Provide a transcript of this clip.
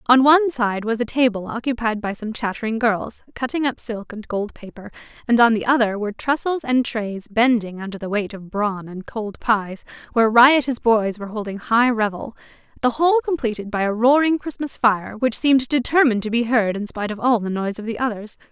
On one side was a table occupied by some chattering girls, cutting up silk and gold paper, and on the other were trestles and trays bending under the weight of brawn and cold pies, where riotous boys were holding high revel, the whole completed by a roaring Christmas fire which seemed determined to be heard in spite of all the noise of the others.